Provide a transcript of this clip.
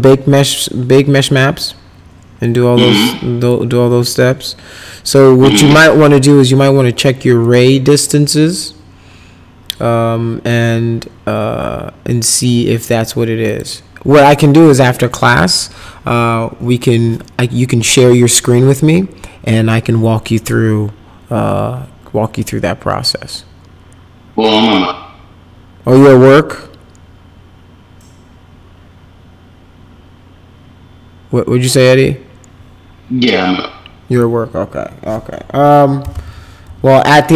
bake mesh maps and do all those steps. So what you might want to do is you might want to check your ray distances and see if that's what it is. What I can do is after class, you can share your screen with me, and I can walk you through that process. Well, I'm on. Oh, you're at work? What would you say, Eddie? Yeah. You're at work. Okay. Well, at the